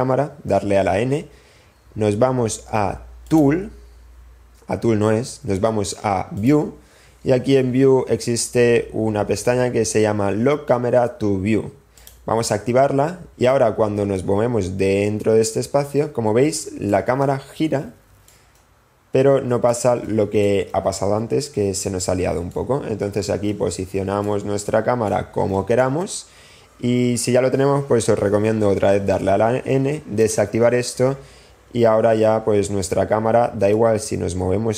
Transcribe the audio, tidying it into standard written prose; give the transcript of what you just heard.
cámara, darle a la N, nos vamos a Tool, nos vamos a View, y aquí en View existe una pestaña que se llama Lock Camera to View. Vamos a activarla y ahora cuando nos movemos dentro de este espacio, como veis, la cámara gira, pero no pasa lo que ha pasado antes, que se nos ha liado un poco. Entonces aquí posicionamos nuestra cámara como queramos y si ya lo tenemos, pues os recomiendo otra vez darle a la N, desactivar esto y ahora ya pues nuestra cámara, da igual si nos movemos